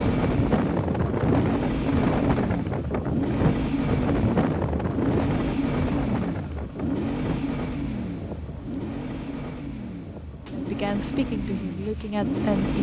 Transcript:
Began speaking to him, looking at and